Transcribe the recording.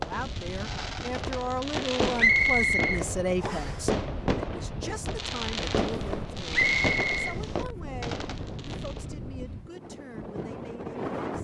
out there after our little unpleasantness at Apex. It was just the time that you were going through. So in one way, you folks did me a good turn when they made Apex